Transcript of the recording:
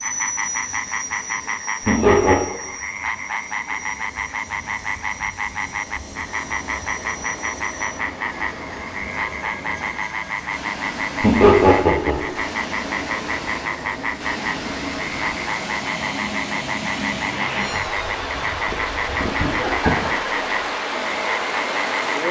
(no speech)